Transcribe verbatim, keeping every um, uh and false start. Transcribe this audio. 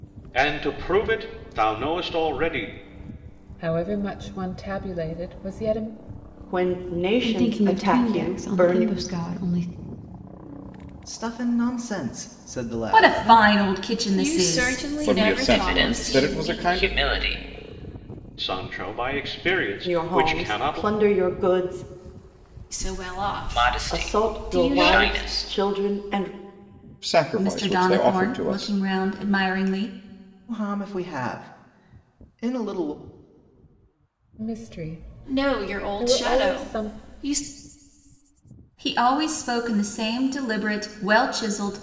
And to prove it, thou knowest already. However much one tabulated was yet a... When nations attack you, burn you... only... Stuff and nonsense, said the lad. What a fine old kitchen this you is. You certainly For never taught us that it was a kind of humility. Sancho, by experience, your homes, which cannot plunder your goods. So well off. Modesty. Assault your wives, children, and... Sacrifice Mister Donahorn, looking round admiringly. No harm if we have. In a little... Mystery. No, your old shadow. Some... You... He always spoke in the same deliberate, well-chiseled,